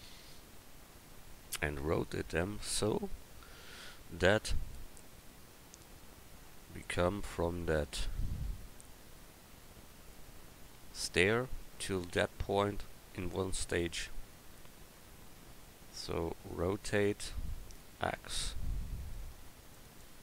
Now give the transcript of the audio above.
and rotate them so that we come from that stair to that point in one stage. So rotate X